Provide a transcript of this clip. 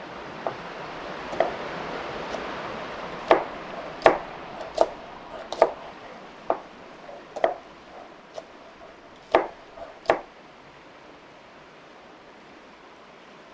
(no speech)